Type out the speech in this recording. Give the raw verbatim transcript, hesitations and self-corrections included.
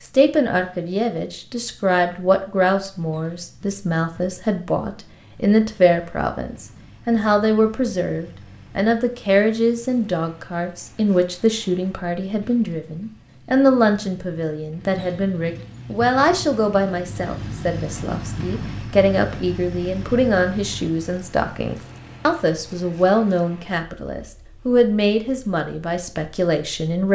Stepan Arkadyevitch described what grouse moors this Malthus had bought in the Tver province, and how they were preserved, and of the carriages and dog-carts in which the shooting party had been driven, and the luncheon pavilion that had been rigged. "Well, I shall go by myself," said Veslovsky, getting up eagerly and putting on his shoes and stockings. Malthus was a well-known capitalist, who had made his money by speculation in railways.